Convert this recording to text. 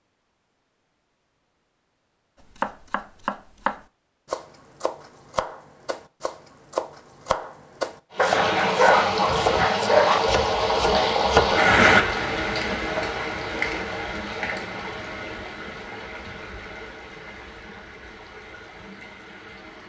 (no speech)